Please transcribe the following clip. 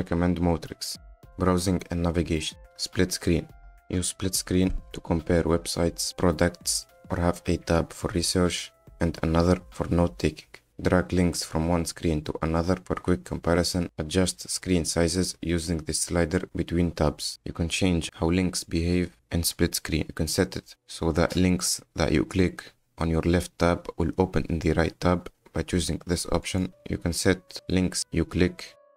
recommend Motrix. Browsing and navigation. Split screen. Use split screen to compare websites, products, or have a tab for research and another for note-taking. Drag links from one screen to another for quick comparison. Adjust screen sizes using the slider between tabs. You can change how links behave in split screen. You can set it so that links that you click on your left tab will open in the right tab. By choosing this option, you can set links you click